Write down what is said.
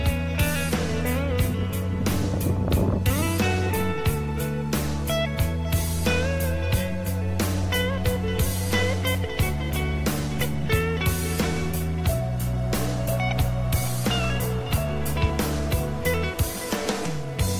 (no speech)